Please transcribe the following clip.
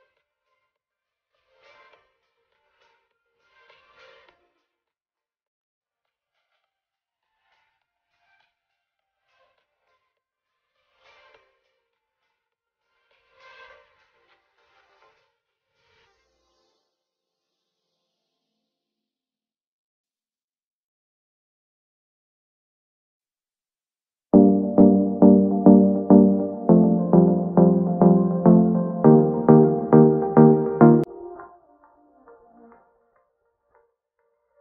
(no speech)